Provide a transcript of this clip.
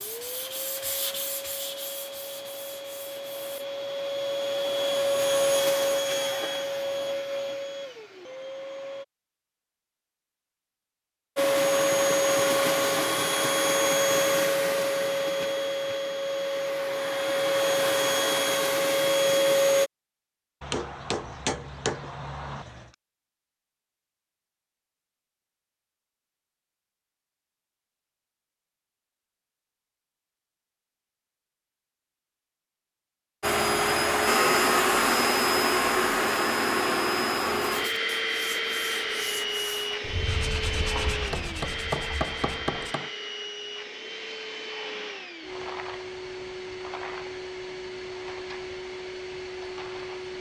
(no speech)